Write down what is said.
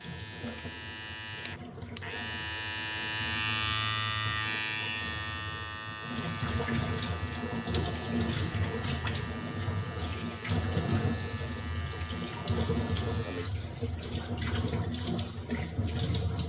(no speech)